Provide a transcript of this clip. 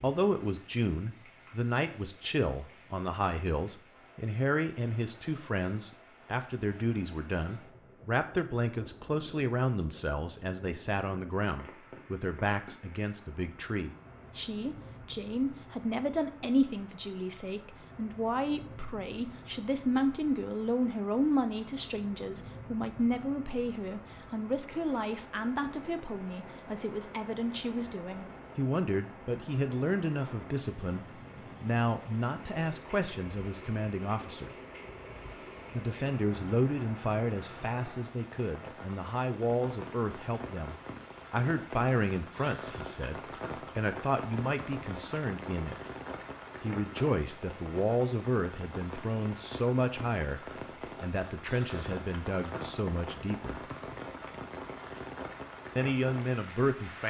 Although it was June, the night was chill on the high hills, and Harry and his two friends, after their duties were done, wrapped their blankets closely around themselves as they sat on the ground, with their backs against a big tree. She, Jane, had never done anything for Julie's sake, and why, pray, should this mountain girl loan her own money to strangers who might never repay her, and risk her life and that of her pony, as it was evident she was doing? He wondered, but he had learned enough of discipline now not to ask questions of his commanding officer. The defenders loaded and fired as fast as they could, and the high walls of earth helped them. "I heard firing in front," he said, "and I thought you might be concerned in it." He rejoiced that the walls of earth had been thrown so much higher, and that the trenches had been dug so much deeper. Many young men of birth and